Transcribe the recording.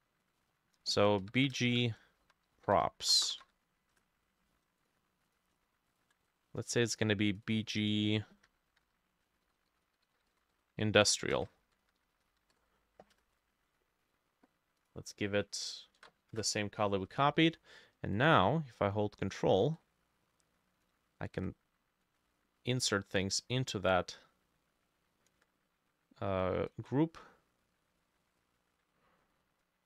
So BG props. Let's say it's going to be BG industrial. Let's give it the same color we copied. And now, if I hold Control, I can insert things into that group.